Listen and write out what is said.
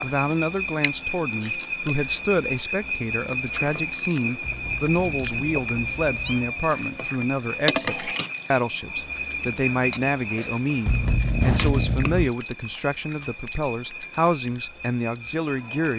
Without another glance toward me, who had stood a spectator of the tragic scene, the nobles wheeled and fled from the apartment through another exit battleships, that they might navigate Omi, and so was familiar with the construction of the propellers, housings, and the auxiliary gear